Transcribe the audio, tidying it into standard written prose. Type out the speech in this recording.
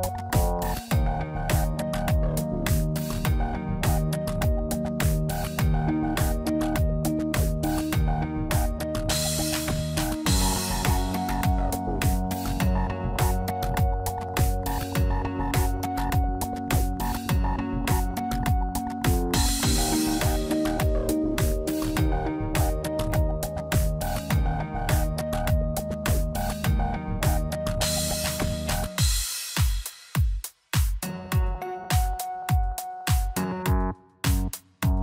(no speech)